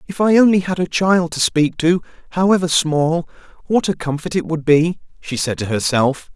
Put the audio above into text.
If I only had a child to speak to, however small, what a comfort it would be, she said to herself.